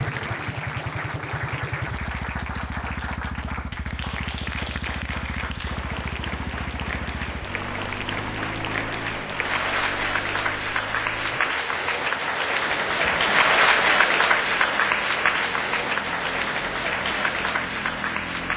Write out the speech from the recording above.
(no speech)